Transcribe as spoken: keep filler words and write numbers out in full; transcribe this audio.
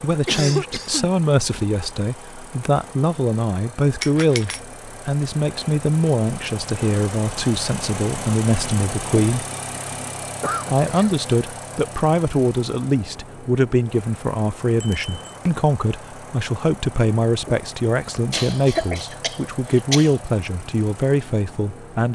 The weather changed so unmercifully yesterday that Lovell and I both grew ill, and this makes me the more anxious to hear of our too sensible and inestimable Queen. I understood that private orders at least would have been given for our free admission. In Concord, I shall hope to pay my respects to Your Excellency at Naples, which will give real pleasure to your very faithful and